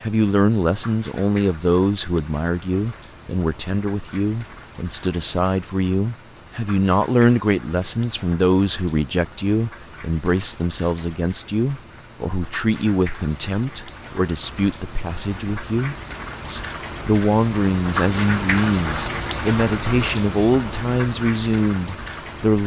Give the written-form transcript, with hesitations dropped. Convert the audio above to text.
Have you learned lessons only of those who admired you, and were tender with you, and stood aside for you? Have you not learned great lessons from those who reject you, and brace themselves against you, or who treat you with contempt, or dispute the passage with you? The wanderings as in dreams, the meditation of old times resumed, their